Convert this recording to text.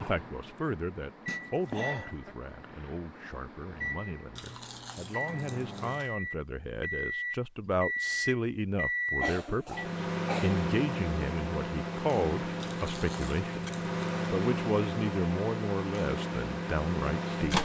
The fact goes further that Old Longtooth Rat, an old sharper and moneylender, had long had his eye on Featherhead as just about silly enough for their purposes, engaging him in what he called a speculation, but which was neither more nor less than downright stealing.